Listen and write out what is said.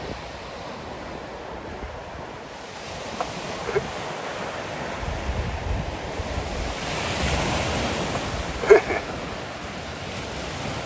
(no speech)